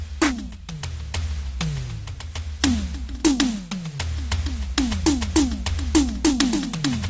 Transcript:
(no speech)